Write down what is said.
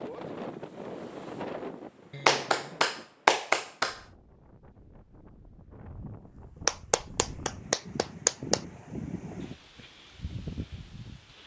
(no speech)